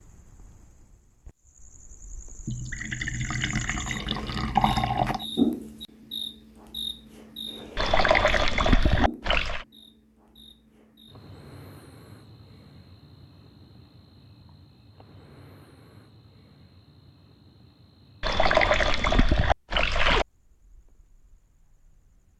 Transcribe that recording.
(no speech)